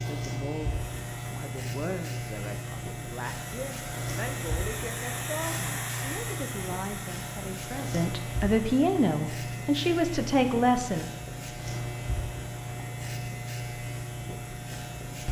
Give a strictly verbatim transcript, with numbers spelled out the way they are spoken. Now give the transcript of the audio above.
more like the worms that are on the black. Yes, thank you. Look at that song. Elizabeth Eliza had a present of a piano, and she was to take lessons.